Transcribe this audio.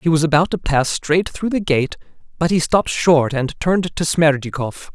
He was about to pass straight through the gate, but he stopped short and turned to Smerdjakov.